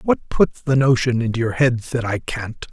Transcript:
What puts the notion into your head that I can't?